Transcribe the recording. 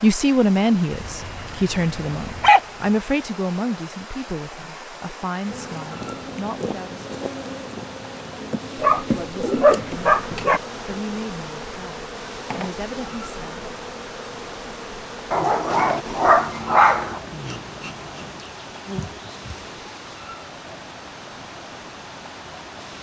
You see what a man he is." He turned to the monk. "I'm afraid to go among decent people with him." A fine smile, not without a Blood was flowing from his face, but he made no reply, and was evidently silent.